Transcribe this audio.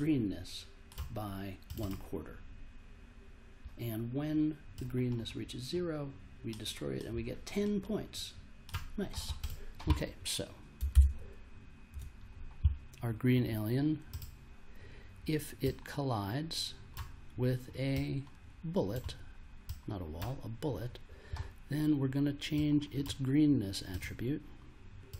greenness by 1/4. And when the greenness reaches 0, we destroy it and we get 10 points. Nice. Okay, so our green alien, if it collides with a bullet, not a wall, a bullet, then we're going to change its greenness attribute